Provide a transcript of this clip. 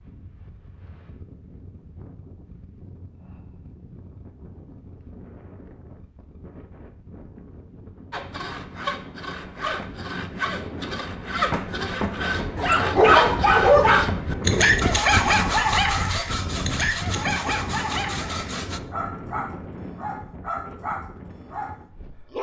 (no speech)